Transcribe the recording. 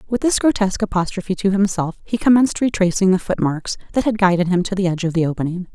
With this grotesque apostrophe to himself, he commenced retracing the footmarks that had guided him to the edge of the opening.